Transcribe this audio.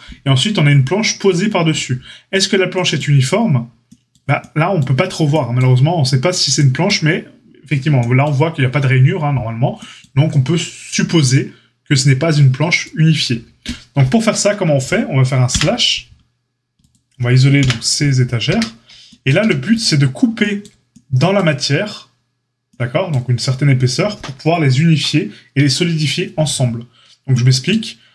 Et ensuite, on a une planche posée par-dessus. Est-ce que la planche est uniforme? Bah, là, on ne peut pas trop voir. Malheureusement, on ne sait pas si c'est une planche, mais effectivement, là, on voit qu'il n'y a pas de rainure, hein, normalement. Donc, on peut supposer que ce n'est pas une planche unifiée. Donc, pour faire ça, comment on fait? On va faire un slash. On va isoler donc, ces étagères. Et là, le but, c'est de couper dans la matière, d'accord, donc une certaine épaisseur, pour pouvoir les unifier et les solidifier ensemble. Donc, je m'explique.